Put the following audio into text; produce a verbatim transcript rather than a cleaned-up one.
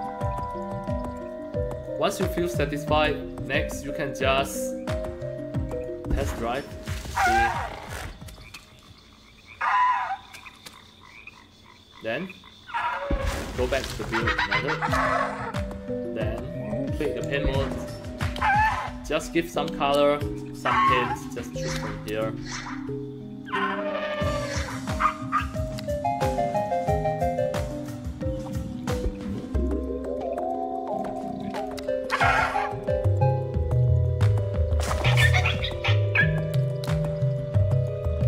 Once you feel satisfied, next you can just test drive. See. Then go back to the build method. Then click the paint mode. Just give some color, some paint, just choose from here.